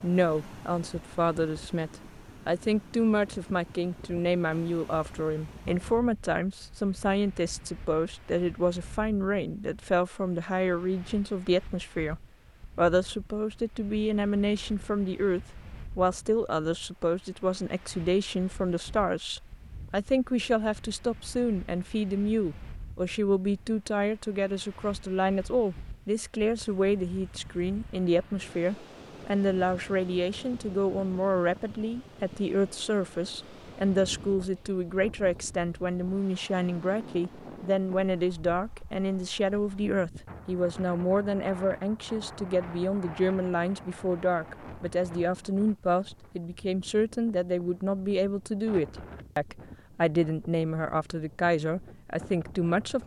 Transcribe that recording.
"No," answered Father De Smet. "I think too much of my king to name my mule after him." In former times, some scientists supposed that it was a fine rain that fell from the higher regions of the atmosphere. Others supposed it to be an emanation from the earth, while still others supposed it was an exudation from the stars. "I think we shall have to stop soon and feed the mule, or she will be too tired to get us across the line at all. This clears away the heat screen in the atmosphere and allows radiation to go on more rapidly at the Earth's surface, and thus cools it to a greater extent when the moon is shining brightly than when it is dark and in the shadow of the Earth." He was now more than ever anxious to get beyond the German lines before dark, but as the afternoon passed, it became certain that they would not be able to do it. "I didn't name her after the Kaiser. I think too much of